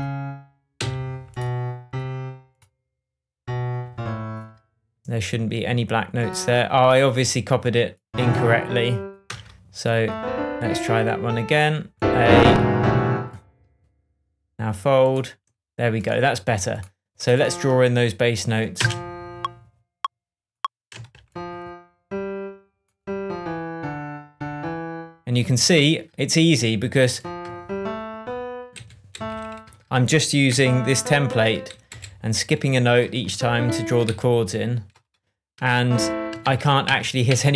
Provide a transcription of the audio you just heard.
There shouldn't be any black notes there. Oh, I obviously copied it incorrectly. So let's try that one again. A. Now fold. There we go, that's better. So let's draw in those bass notes. And you can see it's easy because I'm just using this template and skipping a note each time to draw the chords in. And I can't actually hit any